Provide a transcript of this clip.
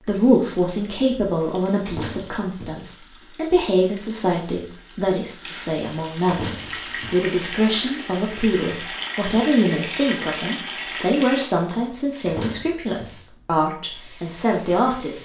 The wolf was incapable of an piece of confidence, and behaved in society, that is to say among men, with the discretion of a poodle. Whatever you may think of them, they were sometimes sincerely scrupulous. Art and 70 artists